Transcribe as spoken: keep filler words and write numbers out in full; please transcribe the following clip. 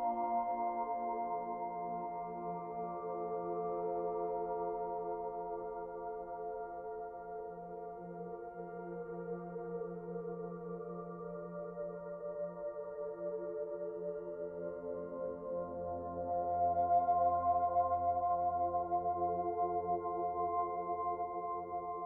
(no speech)